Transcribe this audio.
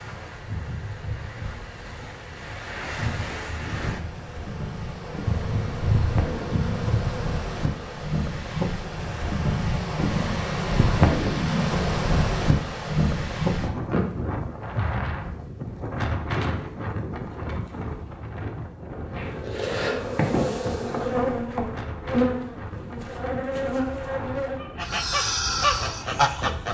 (no speech)